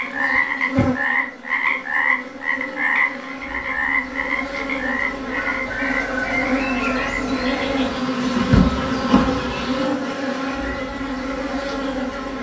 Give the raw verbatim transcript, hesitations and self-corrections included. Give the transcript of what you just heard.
(no speech)